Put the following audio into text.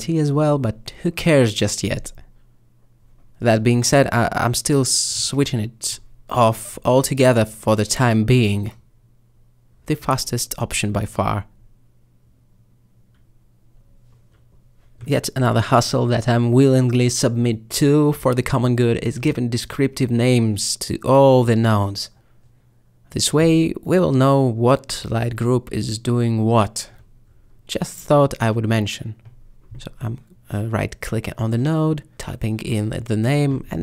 T as well, but who cares just yet? That being said, I'm still switching it off altogether for the time being. The fastest option by far. Yet another hustle that I'm willingly submit to for the common good is giving descriptive names to all the nodes. This way we will know what light group is doing what. Just thought I would mention. So I'm right-clicking on the node, typing in the name, and